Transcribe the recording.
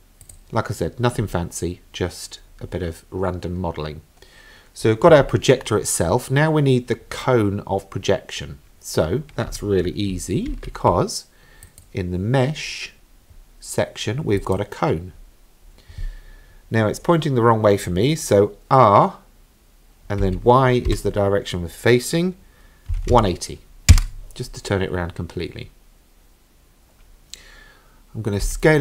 Like I said, nothing fancy, just a bit of random modelling. So we've got our projector itself. Now we need the cone of projection. So that's really easy because in the mesh section we've got a cone. Now it's pointing the wrong way for me, so R and then Y is the direction we're facing, 180, just to turn it around completely. I'm going to scale